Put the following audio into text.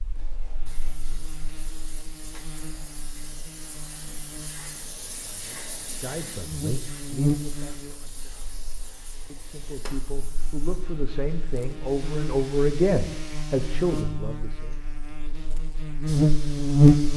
Simple people who look for the same thing over and over again, as children love the same.